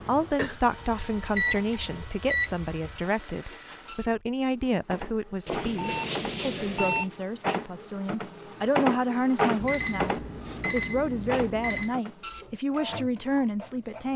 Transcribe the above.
All then stalked off in consternation to get somebody as directed, without any idea of who it was to be. "Hopefully broken, sir," said the postillion. "I don't know how to harness my horse now. This road is very bad at night. If you wish to return and sleep at